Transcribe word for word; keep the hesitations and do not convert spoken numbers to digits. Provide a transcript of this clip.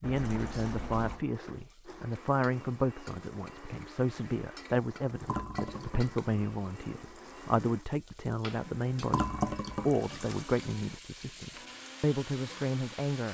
The enemy returned the fire fiercely, and the firing from both sides at once became so severe that it was evident that the Pennsylvania volunteers either would take the town without the main body, or that they would greatly need its assistance. Able to restrain his anger